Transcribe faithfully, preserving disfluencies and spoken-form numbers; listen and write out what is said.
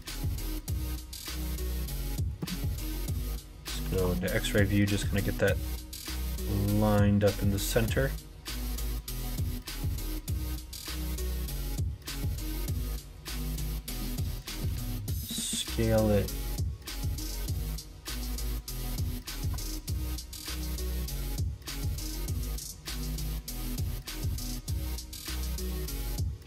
Let's go into X-ray view, just gonna get that lined up in the center. Scale it.